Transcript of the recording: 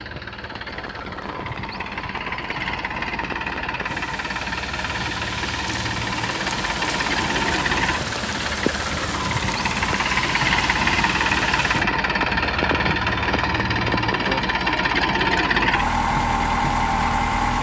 (no speech)